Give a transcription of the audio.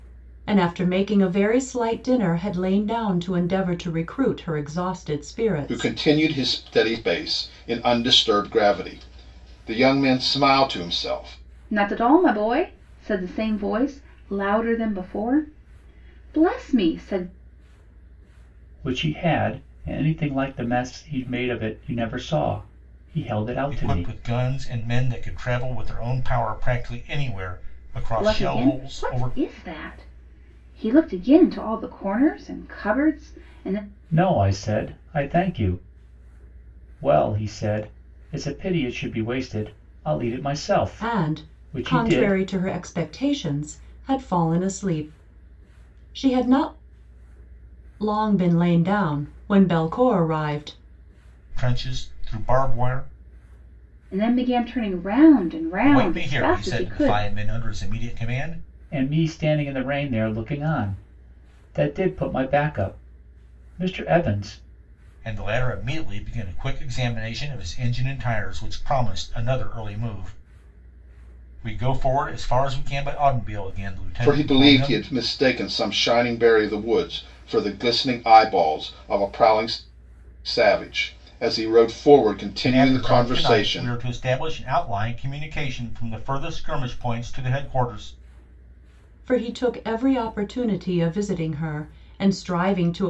and after making a very slight dinner had lain down to endeavor to recruit her exhausted spirits. Who continued his steady pace in undisturbed gravity. The young man smiled to himself. "Not at all, my boy," said the same voice, louder than before. "Bless me," said... Which he had, and anything like the mess he'd made of it you never saw. He held it out to me. Equipped with guns and men that could travel with their own power practically anywhere, across shell holes. What is that? He looked again into all the corners and cupboards, and then... "No," I said. "I thank you." "Well," he said, "it's a pity it should be wasted. I'll eat it myself." And, which contrary to her expectations, had fallen asleep. She had not long been lain down when Belcour arrived. Trenches through barbed wire. And then began turning round and round as fast as he could. 5 men under his immediate command. And me standing in the rain there looking on. That did put my back up. "Mr. Evans." And the latter immediately began a quick examination of his engine and tires, which promised another early move. "We go forward as far as we can by automobile again," the lieutenant. For he believed he had mistaken some shining berry of the woods for the glistening eyeballs of a prowling savage, as he rode forward, continuing the conversation. "We are to establish an outline communication from the furthest skirmish points to the headquarters." For he took every opportunity of visiting her and striving to